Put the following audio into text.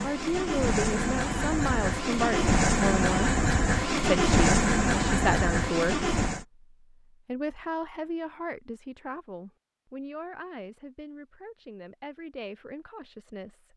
Our dear lord is now some miles from Barton, Elinor, said she, as she sat down to work. And with how heavy a heart does he travel, when your eyes have been reproaching them every day for incautiousness?